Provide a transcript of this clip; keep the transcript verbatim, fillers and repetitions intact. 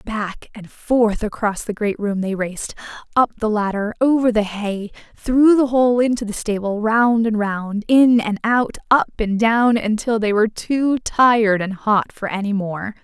Back and forth across the great room they raced, up the ladder, over the hay, through the hole into the stable, round and round, in and out, up and down, until they were too tired and hot for any more.